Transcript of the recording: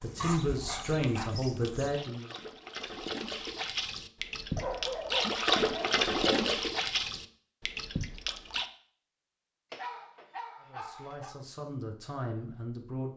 The timbers strain to hold the dead in the... slice asunder time and the broad